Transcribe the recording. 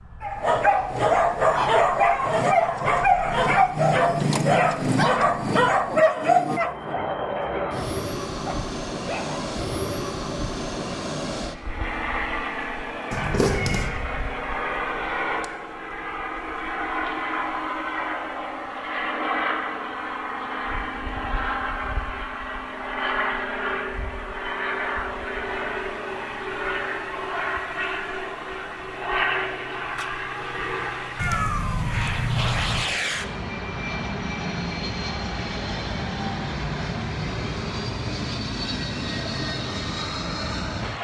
(no speech)